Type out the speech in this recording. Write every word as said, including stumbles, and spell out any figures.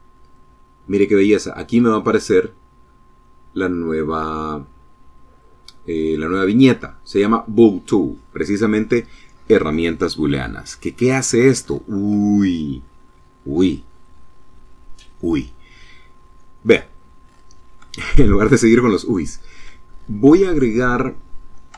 Mire qué belleza. Aquí me va a aparecer la nueva, eh, la nueva viñeta. Se llama Bool Tool. Precisamente herramientas booleanas. ¿Qué, qué hace esto? Uy. Uy. Uy. Vea. En lugar de seguir con los uys, voy a agregar